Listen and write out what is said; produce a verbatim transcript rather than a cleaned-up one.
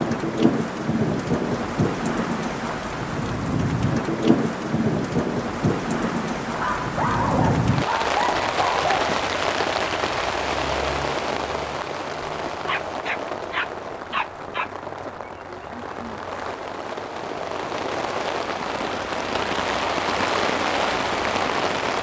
(no speech)